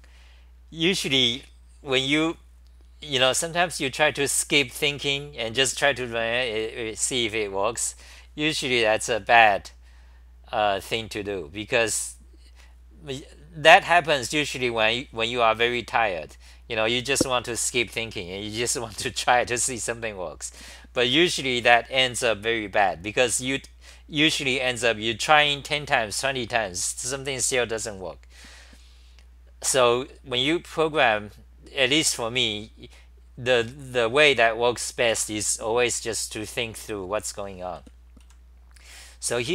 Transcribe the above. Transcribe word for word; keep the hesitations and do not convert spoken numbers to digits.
Usually when you you know sometimes you try to skip thinking and just try to uh, see if it works. Usually that's a bad uh, thing to do, because that happens usually when you, when you are very tired. You know, you just want to skip thinking and you just want to try to see something works. But usually that ends up very bad, because you usually ends up you trying ten times, twenty times, something still doesn't work. So when you program, at least for me, the the way that works best is always just to think through what's going on. So here